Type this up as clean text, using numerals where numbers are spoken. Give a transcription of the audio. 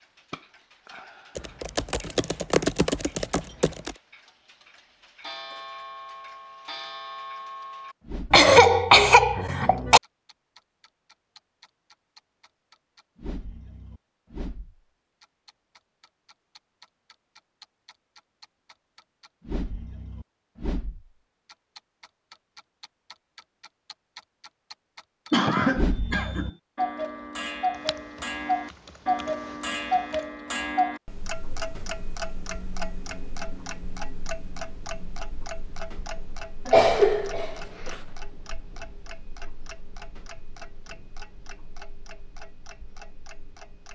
(no speech)